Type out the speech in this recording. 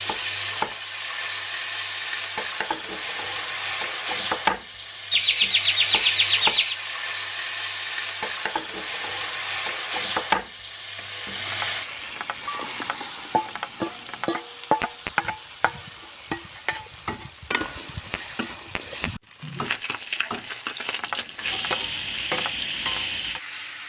(no speech)